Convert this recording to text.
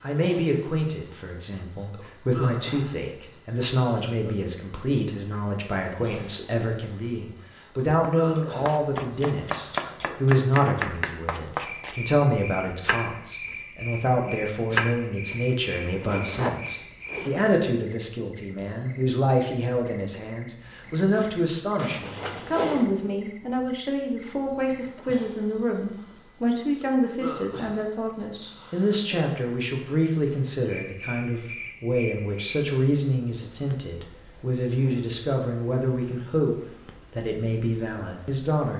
I may be acquainted, for example, with my toothache, and this knowledge may be as complete as knowledge by acquaintance ever can be, without knowing all that the dentist, who is not acquainted with it, can tell me about its cause, and without therefore knowing its nature in the above sense. The attitude of this guilty man, whose life he held in his hands, was enough to astonish me. Come on with me, and I will show you the 4 greatest quizzes in the room, my 2 younger sisters and their partners. In this chapter we shall briefly consider the kind of way in which such reasoning is attempted, with a view to discovering whether we can hope that it may be valid. His daughter,